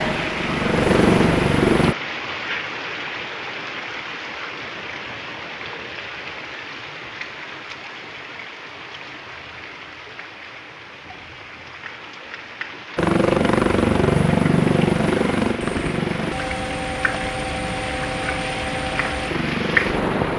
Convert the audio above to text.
(no speech)